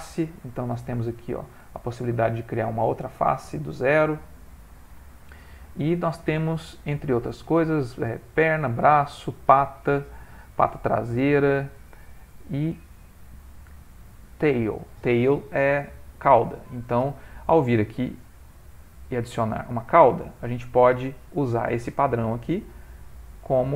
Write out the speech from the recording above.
Então nós temos aqui, ó, a possibilidade de criar uma outra face do zero. E nós temos, entre outras coisas, perna, braço, pata traseira e tail. Tail é cauda. Então, ao vir aqui e adicionar uma cauda, a gente pode usar esse padrão aqui como